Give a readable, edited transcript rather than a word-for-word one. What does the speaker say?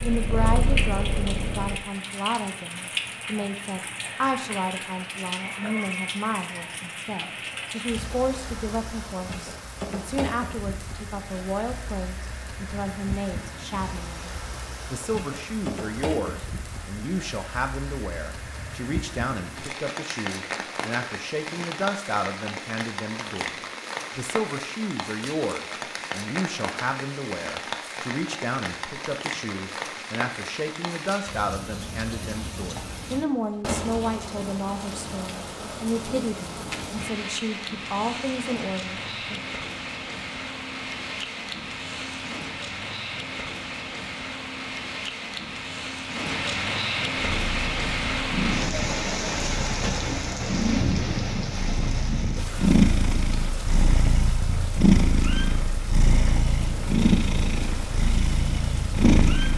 When the bride was drunk and was brought upon Falada again, the maid said, I shall ride upon Falada, and you may have my horse instead. So she was forced to give up her horse, and soon afterwards took off her royal clothes and put on her maid's shabby ones. The silver shoes are yours, and you shall have them to wear. She reached down and picked up the shoes, and after shaking the dust out of them, handed them to Dorothy. The silver shoes are yours, and you shall have them to wear. She reached down and picked up the shoes, and after shaking the dust out of them, handed them to Dorothy. In the morning, Snow White told them all her story, and they pitied her, and said that she would keep all things in order.